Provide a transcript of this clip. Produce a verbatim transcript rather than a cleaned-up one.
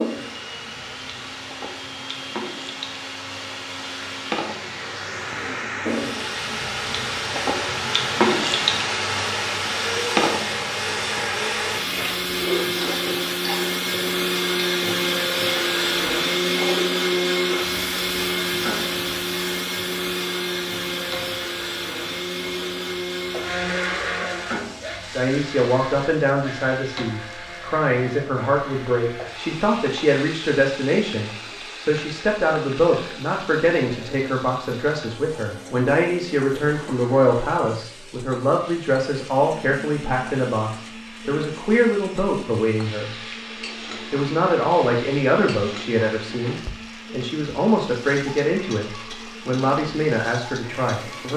Dionysia walked up and down beside the sea, crying as if her heart would break. She thought that she had reached her destination, so she stepped out of the boat, not forgetting to take her box of dresses with her. When Dionysia returned from the royal palace, with her lovely dresses all carefully packed in a box, there was a queer little boat awaiting her. It was not at all like any other boat she had ever seen, and she was almost afraid to get into it when Labismena asked her to try it.